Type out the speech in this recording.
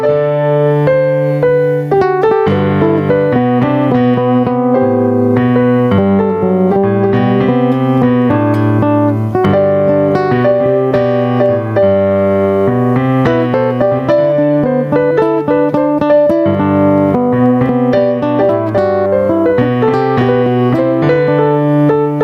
(no speech)